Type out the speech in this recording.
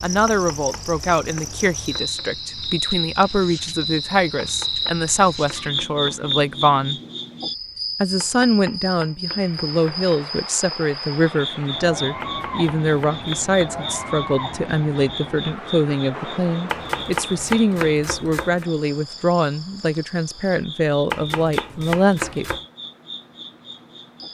Another revolt broke out in the Kirchi district, between the upper reaches of the Tigris and the southwestern shores of Lake Van. As the sun went down behind the low hills which separate the river from the desert, even their rocky sides had struggled to emulate the verdant clothing of the plain. Its receding rays were gradually withdrawn like a transparent veil of light from the landscape.